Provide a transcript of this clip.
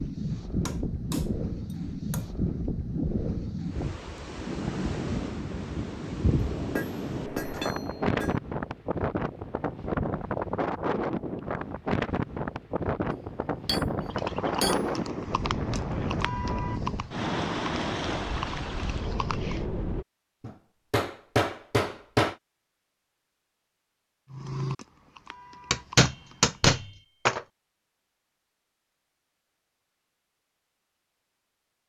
(no speech)